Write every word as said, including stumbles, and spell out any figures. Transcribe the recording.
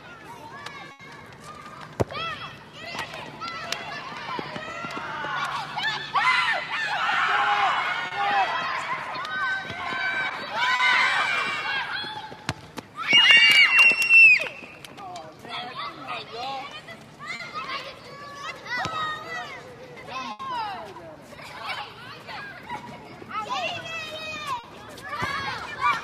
(no speech)